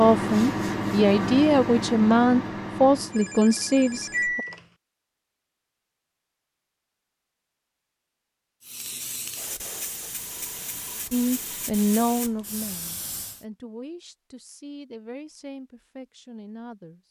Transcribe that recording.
Often, the idea which a man falsely conceives and known of men, and to wish to see the very same perfection in others,